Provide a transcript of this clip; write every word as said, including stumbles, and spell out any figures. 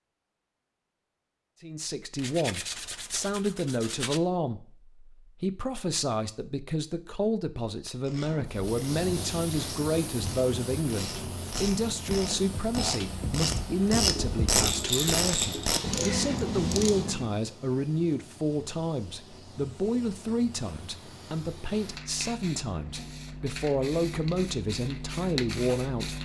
eighteen sixty-one sounded the note of alarm. He prophesied that because the coal deposits of America were many times as great as those of England, industrial supremacy must inevitably pass to America. He said that the wheel tyres are renewed four times, the boiler three times, and the paint seven times before a locomotive is entirely worn out.